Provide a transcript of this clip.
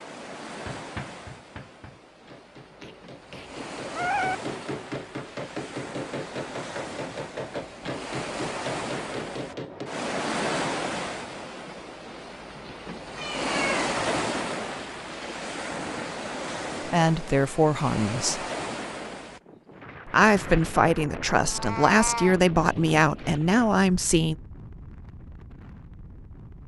And therefore harmless. I've been fighting the trust, and last year they bought me out, and now I'm seeing